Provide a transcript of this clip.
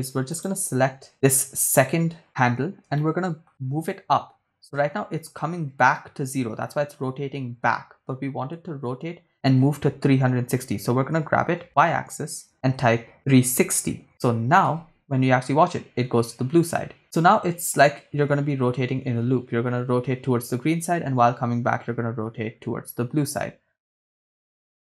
is we're just going to select this second handle and we're going to move it up. So right now it's coming back to 0. That's why it's rotating back, but we want it to rotate and move to 360. So we're going to grab it y-axis and type 360. So now when you actually watch it, it goes to the blue side. So now it's like you're going to be rotating in a loop. You're going to rotate towards the green side, and while coming back, you're going to rotate towards the blue side.